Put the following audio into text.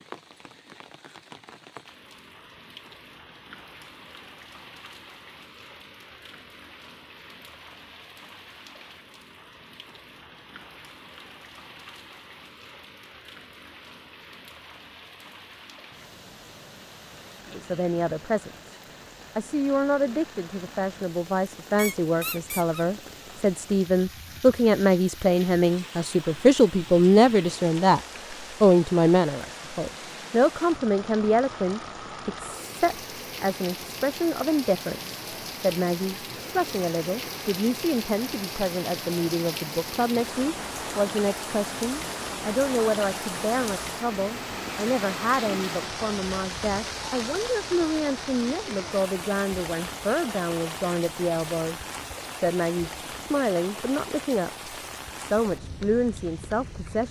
Of any other presents. I see you are not addicted to the fashionable vice of fancy work, Miss Tulliver, said Stephen, looking at Maggie's plain hemming. As superficial people never discern that, owing to my manner, I suppose. No compliment can be eloquent, except as an expression of indifference, said Maggie, flushing a little. Did Lucy intend to be present at the meeting of the book club next week? Was the next question. I don't know whether I could bear much trouble. I never had any but poor Mamma's death. I wonder if Marie Antoinette looked all the grander when her gown was darned at the elbows, said Maggie, smiling but not looking up. So much fluency and self-possession